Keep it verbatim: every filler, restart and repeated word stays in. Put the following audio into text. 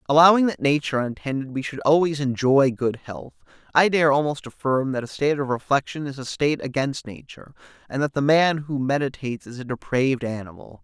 Allowing that nature intended we should always enjoy good health, I dare almost affirm that a state of reflection is a state against nature, and that the man who meditates is a depraved animal.